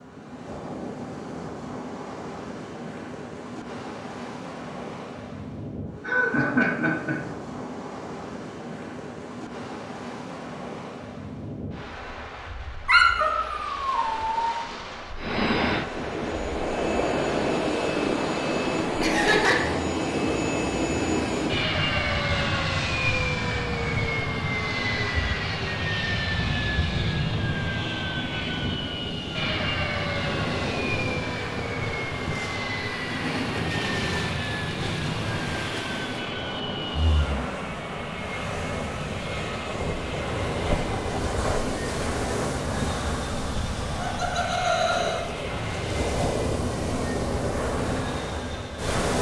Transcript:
(no speech)